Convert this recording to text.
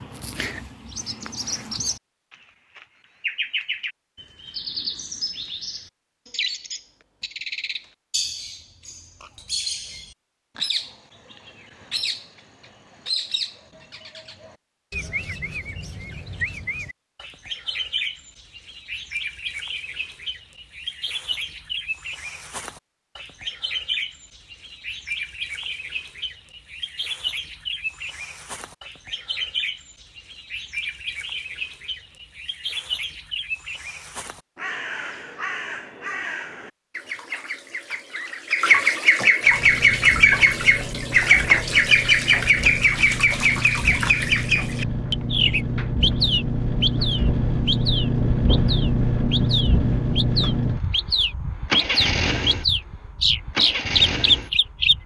(no speech)